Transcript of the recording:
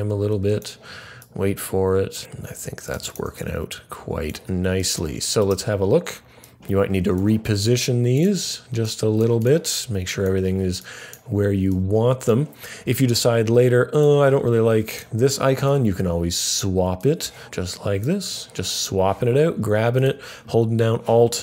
a little bit, wait for it. And I think that's working out quite nicely. So let's have a look. You might need to reposition these just a little bit, make sure everything is where you want them. If you decide later, oh, I don't really like this icon, you can always swap it just like this, just swapping it out, grabbing it, holding down Alt